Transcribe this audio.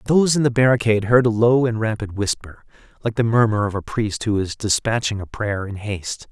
Those in the barricade heard a low and rapid whisper, like the murmur of a priest who is dispatching a prayer in haste.